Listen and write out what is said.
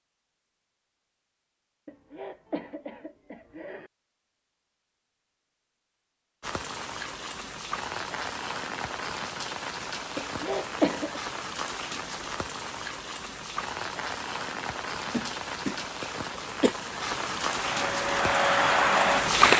(no speech)